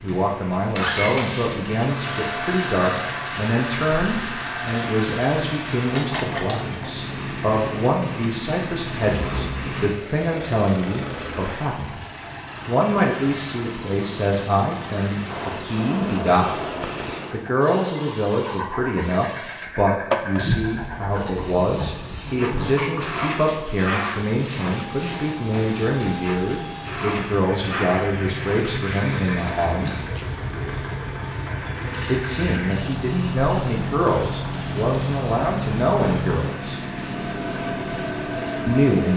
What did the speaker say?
We walked a mile or so until it began to get pretty dark and then turned, and it was as we came into the blackness of one of these cypress hedges the thing I'm telling you about happened. One might at least see a place, says I, then the key be got. The girls of the village were pretty enough, but you see how it was. He, a position to keep up appearance to maintain, couldn't be familiar during the year with the girls who gathered his grapes for him in the autumn. It seemed that he didn't know any girls, wasn't allowed to know any girls. New in